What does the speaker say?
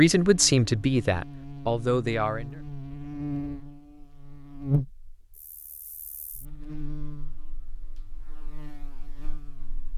Reason would seem to be that, although they are inert,